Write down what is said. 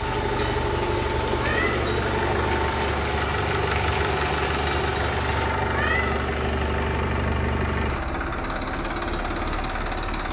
(no speech)